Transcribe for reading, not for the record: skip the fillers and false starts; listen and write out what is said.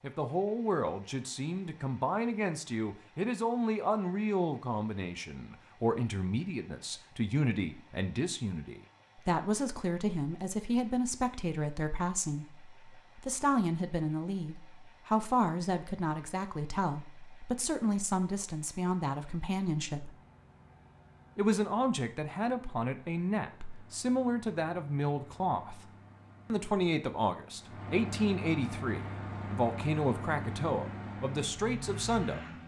If the whole world should seem to combine against you, it is only unreal combination, or intermediateness to unity and disunity. That was as clear to him as if he had been a spectator at their passing. The stallion had been in the lead. How far, Zeb could not exactly tell, but certainly some distance beyond that of companionship. It was an object that had upon it a nap, similar to that of milled cloth. On the 28th of August, 1883, the volcano of Krakatoa, of the Straits of Sunda,